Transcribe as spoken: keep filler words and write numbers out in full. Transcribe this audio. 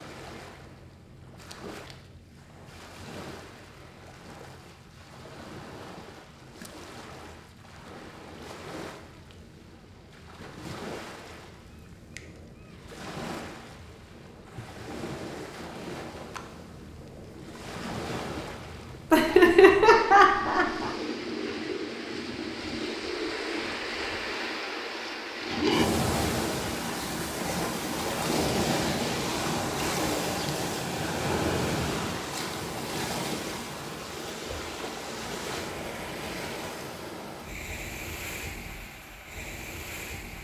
(no speech)